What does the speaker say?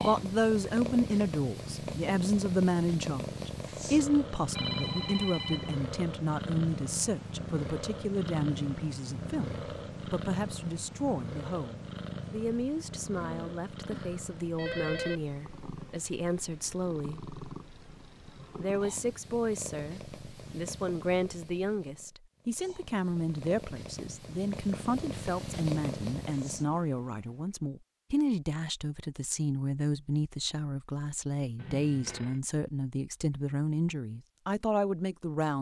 But those open inner doors, the absence of the man in charge, isn't it possible that we interrupted an attempt not only to search for the particular damaging pieces of film, but perhaps to destroy the whole? The amused smile left the face of the old mountaineer as he answered slowly. There was 6 boys, sir. This one, Grant, is the youngest. He sent the cameramen to their places, then confronted Phelps and Manton and the scenario writer once more. Kennedy dashed over to the scene where those beneath the shower of glass lay, dazed and uncertain of the extent of their own injuries. I thought I would make the round